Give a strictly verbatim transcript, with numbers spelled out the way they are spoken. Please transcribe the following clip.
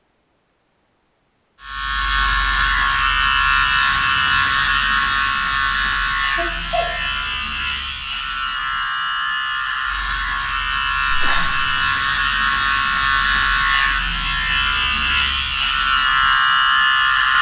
(no speech)